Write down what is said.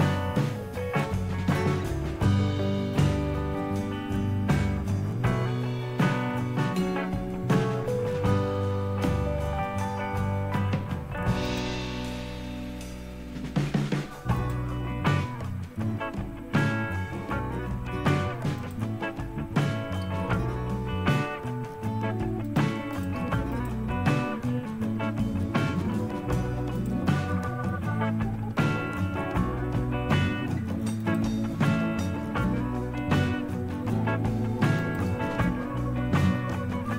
(no speech)